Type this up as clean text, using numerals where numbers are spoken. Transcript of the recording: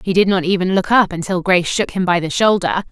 He did not even look up until Grace shook him by the shoulder.